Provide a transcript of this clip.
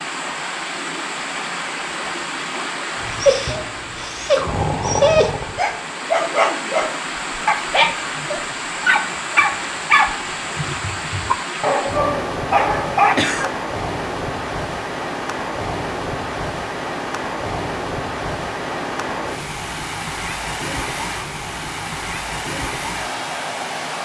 (no speech)